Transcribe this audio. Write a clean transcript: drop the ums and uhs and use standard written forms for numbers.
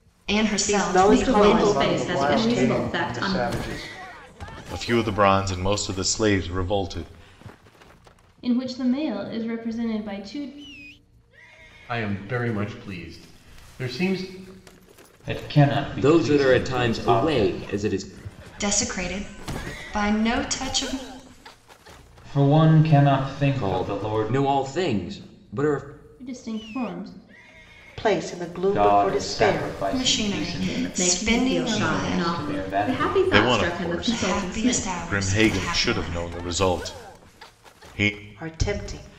and herself to make her mental face has a reasonable effect on them. A few of the bronze and most of the slaves revolted, in which the male is represented by 2. I am very much pleased. There seems... It cannot be. Those that are at times away, as it is desecrated by no touch of... For one cannot think all the Lord know all things, but are distinct forms. Place in the gloom before despair. Machinery, spending alive. The happy thought struck him of consulting Smith. Grim Hagen should have known the result. He are tempting